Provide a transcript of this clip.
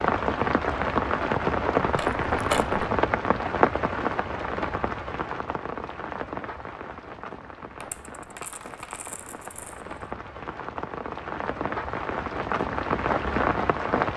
(no speech)